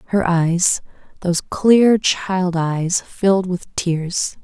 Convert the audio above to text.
Her eyes, those clear child eyes, filled with tears.